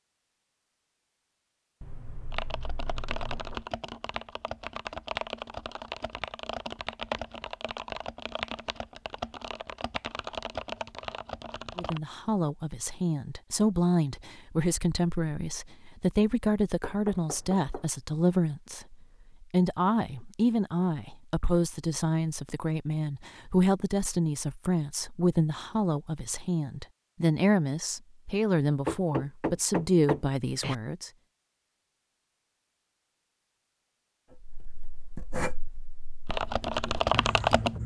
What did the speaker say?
within the hollow of his hand. So blind were his contemporaries that they regarded the cardinal's death as a deliverance. And I, even I, opposed the designs of the great man who held the destinies of France within the hollow of his hand. Then Aramis, paler than before, but subdued by these words,